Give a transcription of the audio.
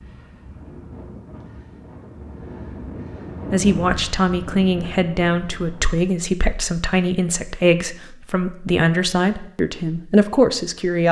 As he watched Tommy clinging head down to a twig as he pecked some tiny insect eggs from the underside, him, and of course his curiosity